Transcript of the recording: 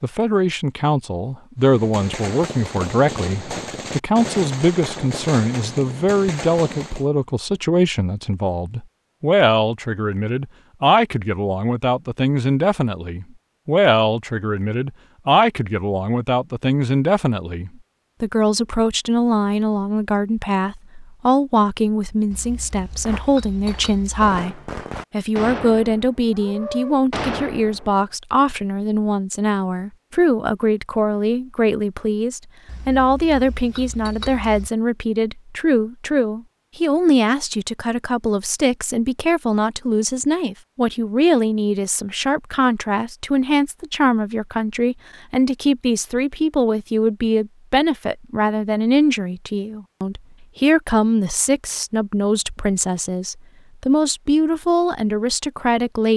The Federation Council, they're the ones we're working for directly, the Council's biggest concern is the very delicate political situation that's involved. Well, Trigger admitted, I could get along without the things indefinitely. The girls approached in a line along the garden path, all walking with mincing steps and holding their chins high. If you are good and obedient, you won't get your ears boxed oftener than once an hour. True, agreed Coralie, greatly pleased, and all the other Pinkies nodded their heads and repeated, true, true. He only asked you to cut a couple of sticks and be careful not to lose his knife. What you really need is some sharp contrast to enhance the charm of your country, and to keep these 3 people with you would be a benefit rather than an injury to you. Here come the 6 snub-nosed princesses, the most beautiful and aristocratic ladies